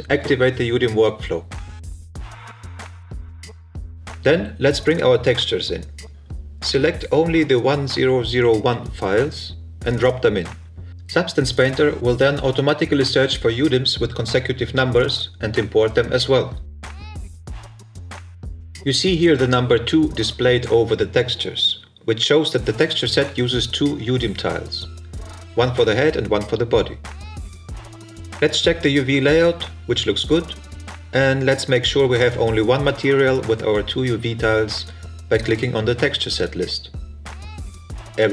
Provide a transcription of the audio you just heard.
activate the UDIM workflow. Then let's bring our textures in. Select only the 1001 files and drop them in. Substance Painter will then automatically search for UDIMs with consecutive numbers and import them as well. You see here the number 2 displayed over the textures, which shows that the texture set uses 2 UDIM tiles, one for the head and one for the body. Let's check the UV layout, which looks good, and let's make sure we have only one material with our 2 UV tiles by clicking on the texture set list.